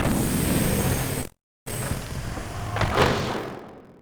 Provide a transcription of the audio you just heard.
(no speech)